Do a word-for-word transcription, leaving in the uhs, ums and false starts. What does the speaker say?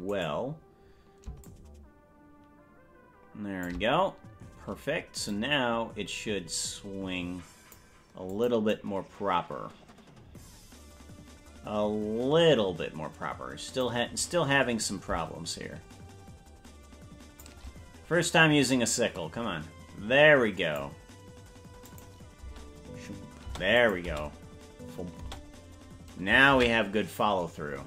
well. There we go. Perfect. So now it should swing a little bit more proper. A little bit more proper. Still, ha still having some problems here. First time using a sickle. Come on. There we go. There we go. Now we have good follow-through.